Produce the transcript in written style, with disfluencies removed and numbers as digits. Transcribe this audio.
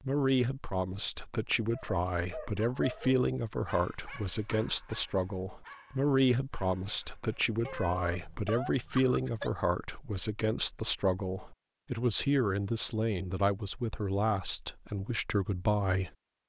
Marie had promised that she would try, but every feeling of her heart was against the struggle. Marie had promised that she would try, but every feeling of her heart was against the struggle. It was here in this lane that I was with her last, and wished her goodbye.